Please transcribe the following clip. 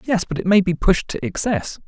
Yes, but it may be pushed to excess.